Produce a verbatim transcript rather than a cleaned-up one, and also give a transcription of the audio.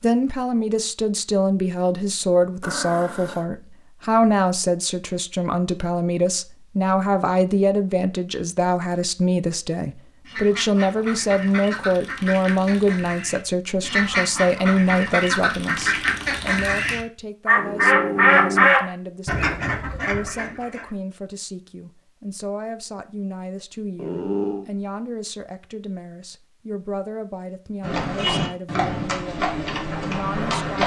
Then Palomides stood still and beheld his sword with a sorrowful heart. How now, said Sir Tristram unto Palomides, now have I thee at advantage as thou hadst me this day. But it shall never be said in no court, nor among good knights, that Sir Tristram shall slay any knight that is weaponless. And therefore take thou thy sword, and let us make an end of this battle. I was sent by the queen for to seek you, and so I have sought you nigh this two year. And yonder is Sir Ector de Maris, your brother abideth me on the other side of the wall.